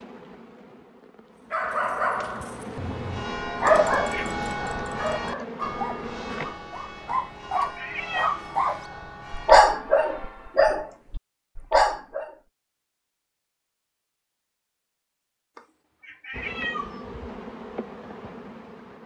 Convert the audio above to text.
(no speech)